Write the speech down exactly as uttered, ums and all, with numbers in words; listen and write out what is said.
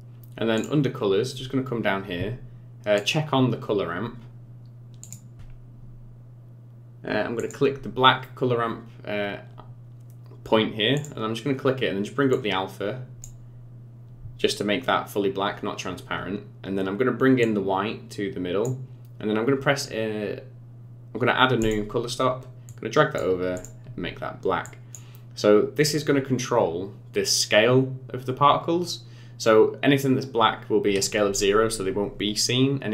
And then under colours, just going to come down here, uh, check on the colour ramp. Uh, I'm going to click the black colour ramp uh, point here, and I'm just going to click it and then just bring up the alpha just to make that fully black, not transparent. And then I'm going to bring in the white to the middle, and then I'm going to press, uh, I'm going to add a new colour stop, I'm going to drag that over and make that black. So this is going to control the scale of the particles. So anything that's black will be a scale of zero, so they won't be seen